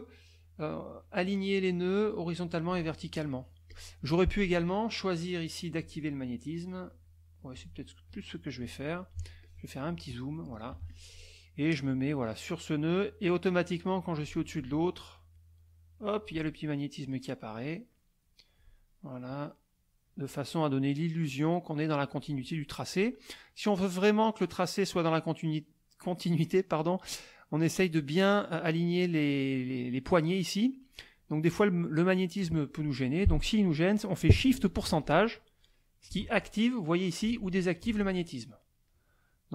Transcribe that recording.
aligner les nœuds horizontalement et verticalement. J'aurais pu également choisir ici d'activer le magnétisme. Ouais, c'est peut-être plus ce que je vais faire. Je vais faire un petit zoom, voilà. Et je me mets voilà, sur ce nœud, et automatiquement, quand je suis au-dessus de l'autre, hop, il y a le petit magnétisme qui apparaît. Voilà, de façon à donner l'illusion qu'on est dans la continuité du tracé. Si on veut vraiment que le tracé soit dans la continuité, pardon, on essaye de bien aligner les poignées ici. Donc des fois le magnétisme peut nous gêner. Donc s'il nous gêne, on fait Shift pourcentage, ce qui active, vous voyez ici, ou désactive le magnétisme.